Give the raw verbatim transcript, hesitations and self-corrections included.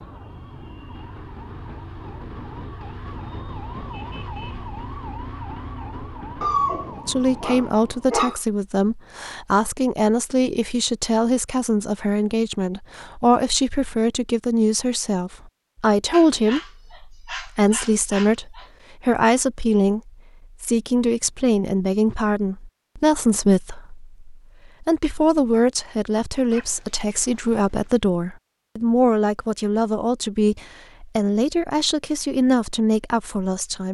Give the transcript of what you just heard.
Actually came out to the taxi with them, asking earnestly if he should tell his cousins of her engagement, or if she preferred to give the news herself. "I told him," Annesley stammered, her eyes appealing, seeking to explain and begging pardon. "Nelson Smith." And before the words had left her lips, a taxi drew up at the door. "More like what your lover ought to be, and later I shall kiss you enough to make up for lost time."